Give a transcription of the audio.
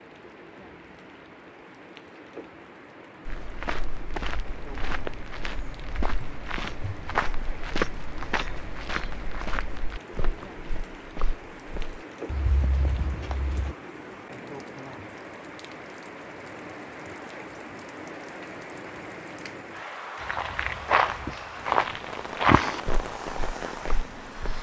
(no speech)